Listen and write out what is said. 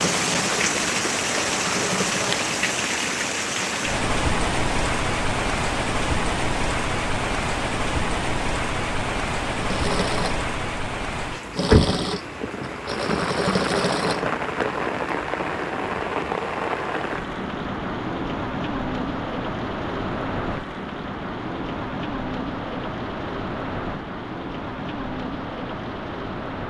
(no speech)